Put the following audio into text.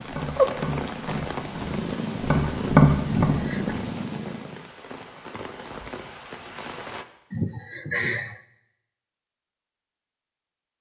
(no speech)